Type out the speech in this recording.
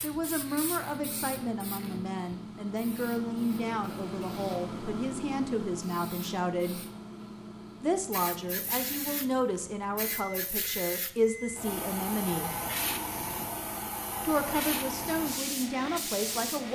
There was a murmur of excitement among the men, and then Gur leaned down over the hole, put his hand to his mouth, and shouted, "This, lodger, as you will notice in our colored picture, is the sea anemone. You are covered with stones leading down a place like a